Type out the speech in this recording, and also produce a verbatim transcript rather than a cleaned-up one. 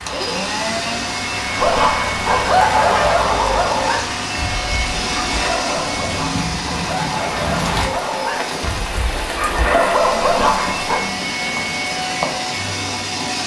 (no speech)